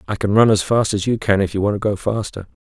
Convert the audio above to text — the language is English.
I can run as fast as you can if you want to go faster.